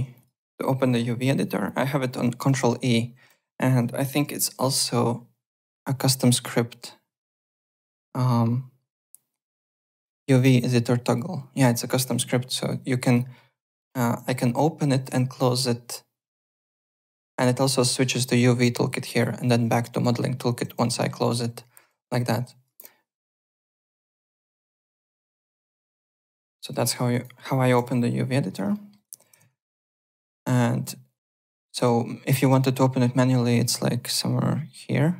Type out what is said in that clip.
to open the UV editor. I have it on Ctrl-E, and I think it's also a custom script UV editor toggle. Yeah, it's a custom script, so you can I can open it and close it, and it also switches to UV toolkit here and then back to modeling toolkit once I close it, like that. So that's how I open the UV editor. And so if you wanted to open it manually, it's like somewhere here.